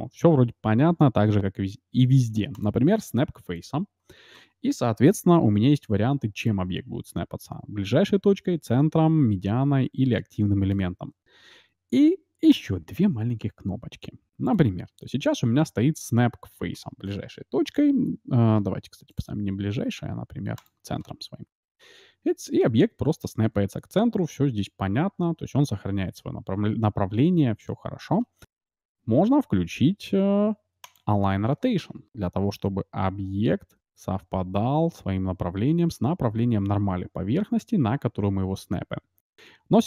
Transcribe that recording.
все вроде понятно, так же, как и везде. Например, снэп к фейсам. И, соответственно, у меня есть варианты, чем объект будет снэпаться. Ближайшей точкой, центром, медианой или активным элементом. И еще две маленьких кнопочки. Например, то сейчас у меня стоит снэп к фейсам, ближайшей точкой. Давайте, кстати, поставим не ближайшей, а, например, центром своим. И объект просто снэпается к центру, все здесь понятно, то есть он сохраняет свое направление, все хорошо. Можно включить Align Rotation для того, чтобы объект совпадал своим направлением с направлением нормали поверхности, на которую мы его снэпаем. Но